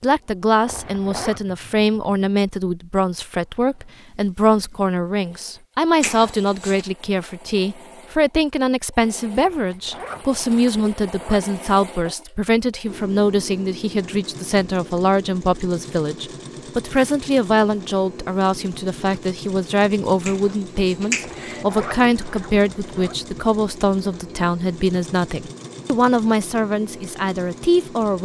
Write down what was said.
blacked the glass and was set in a frame ornamented with bronze fretwork and bronze corner rings. I myself do not greatly care for tea, for I think an inexpensive beverage. Wolf's amusement at the peasant's outburst prevented him from noticing that he had reached the center of a large and populous village. But presently a violent jolt aroused him to the fact that he was driving over wooden pavements of a kind compared with which the cobblestones of the town had been as nothing. One of my servants is either a thief or a